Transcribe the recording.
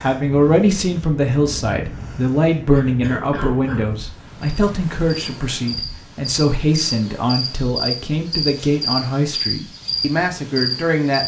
Having already seen from the hillside the light burning in her upper windows, I felt encouraged to proceed, and so hastened on till I came to the gate on High Street. He massacred during that